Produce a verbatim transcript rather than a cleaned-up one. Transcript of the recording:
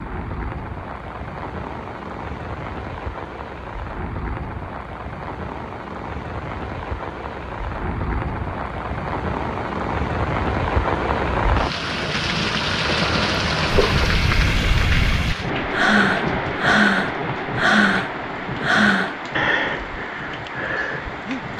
(no speech)